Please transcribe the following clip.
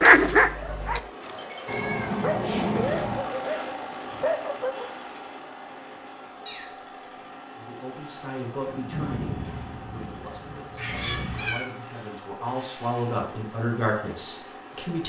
Open sky above me terminated, the light of the heavens were all swallowed up in utter darkness. Can we